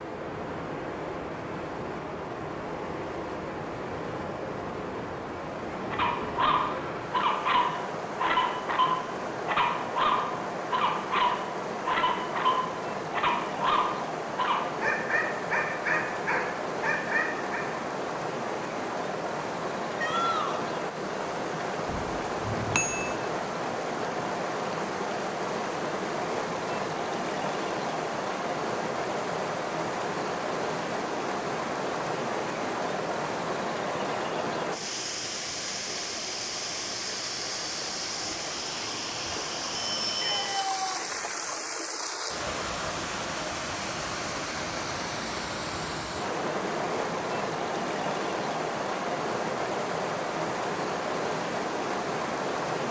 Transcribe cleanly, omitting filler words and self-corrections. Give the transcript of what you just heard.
(no speech)